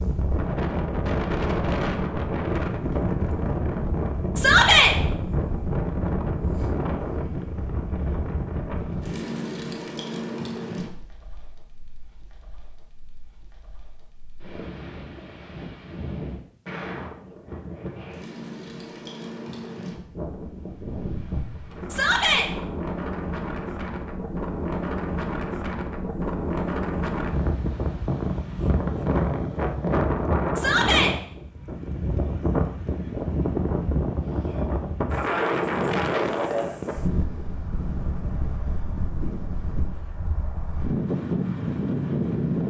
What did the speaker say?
Stop it! Stop it! Stop it!